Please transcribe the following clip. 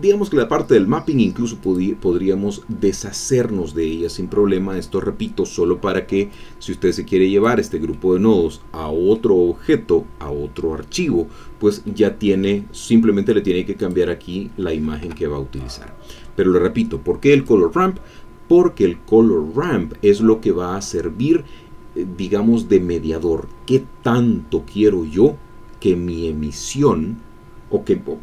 Digamos que la parte del mapping incluso podríamos deshacernos de ella sin problema. Esto, repito, solo para que si usted se quiere llevar este grupo de nodos a otro objeto, a otro archivo, pues ya simplemente le tiene que cambiar aquí la imagen que va a utilizar. Pero le repito, ¿por qué el color ramp? Porque el color ramp es lo que va a servir, digamos, de mediador. ¿Qué tanto quiero yo que mi emisión,